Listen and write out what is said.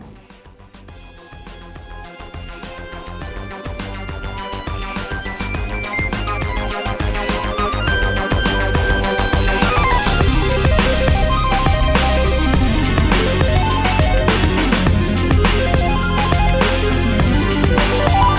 (no speech)